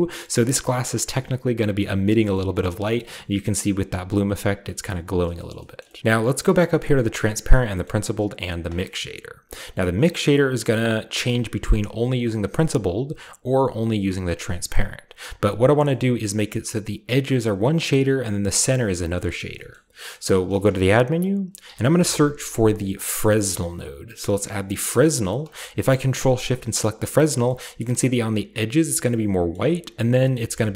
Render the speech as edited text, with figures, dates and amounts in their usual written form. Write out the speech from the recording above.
So this glass is technically going to be emitting a little bit of light. You can see with that bloom effect, it's kind of glowing a little bit. Now let's go back up here to the transparent and the principled and the mix shader. Now the mix shader is going to change between only using the principled or only using the transparent. But what I want to do is make it so that the edges are one shader and then the center is another shader. So we'll go to the add menu and I'm going to search for the Fresnel node. So let's add the Fresnel. If I Control Shift and select the Fresnel, you can see that on the edges it's going to be more white and then it's going to